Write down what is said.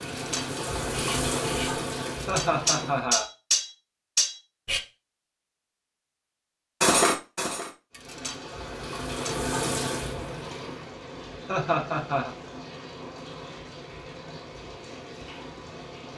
(no speech)